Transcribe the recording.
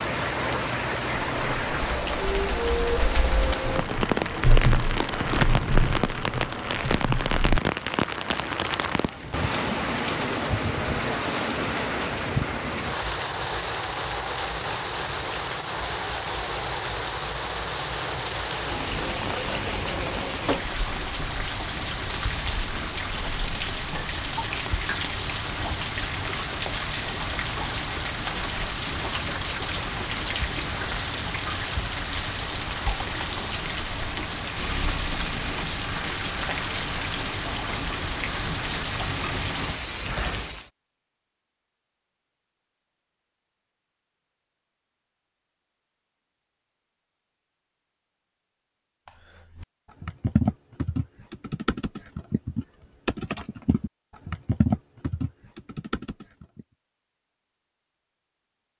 (no speech)